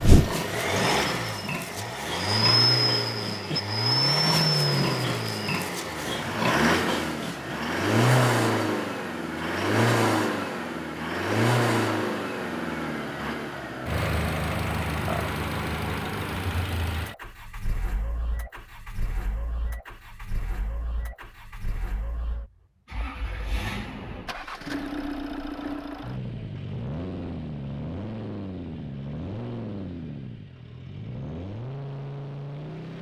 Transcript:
(no speech)